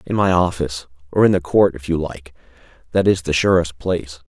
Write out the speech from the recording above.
in my office, or in the court if you like. That is the surest place.